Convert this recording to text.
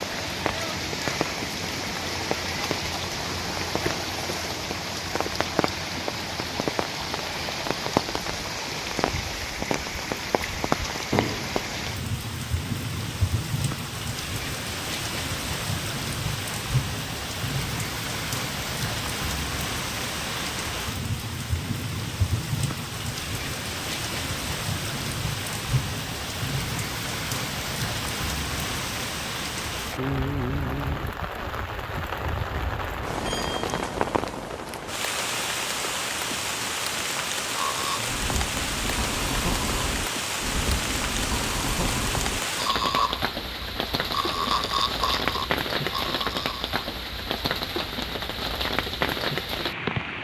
(no speech)